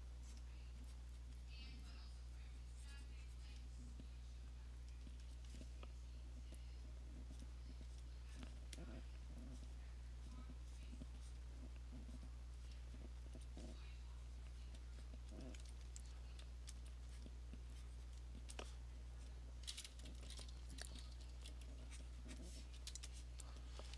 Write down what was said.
(no speech)